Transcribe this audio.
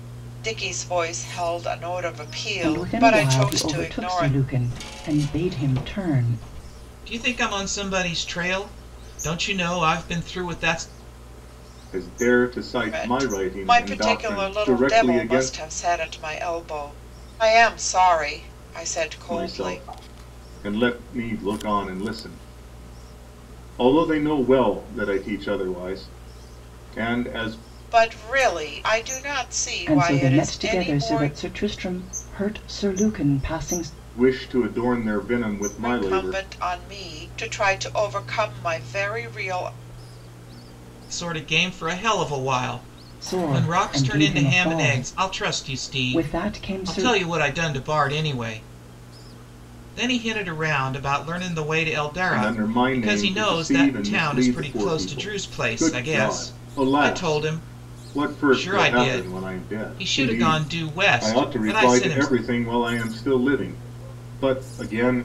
Dickie's voice held a note of appeal, but I chose to ignore it. And bade him turn. Do you think I'm on somebody's trail? Don't you know I've been through with that? Has dared to cite my writings and particular little devil must have sat at my elbow. I am sorry, I said coldly. And let me look on and listen. Although they know well that I teach otherwise, and as... But really, I do not see why it is together so that Sir Tristram hurt Sir Lucan passing... wish to adorn their venom with my labor. Incumbent on me to try to overcome my very real... Sort of game for a hell of a while. When rocks turn into ham and eggs, I'll trust you, Steve. With that came I'll tell you what I done to Bard anyway. Then he hinted around about learning the way to Eldara, because he knows that town is pretty close to Drew's place, I guess. I told him, what first sure I did. When I'm dead? He should have gone due west. I ought to reply to everything while I am still living. But again,